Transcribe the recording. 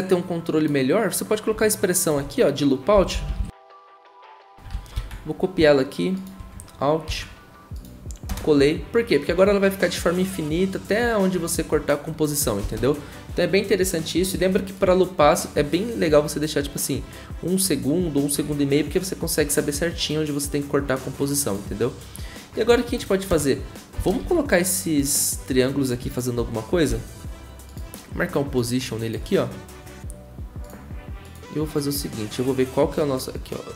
ter um controle melhor, você pode colocar a expressão aqui, ó, de loopout. Vou copiar ela aqui, Alt, colei. Por quê? Porque agora ela vai ficar de forma infinita até onde você cortar a composição, entendeu? Então é bem interessante isso. E lembra que para loopar é bem legal você deixar tipo assim, 1 segundo ou 1 segundo e meio, porque você consegue saber certinho onde você tem que cortar a composição, entendeu? E agora o que a gente pode fazer? Vamos colocar esses triângulos aqui fazendo alguma coisa? Vou marcar um position nele aqui, ó. E eu vou fazer o seguinte, eu vou ver qual que é o nosso... Aqui, ó.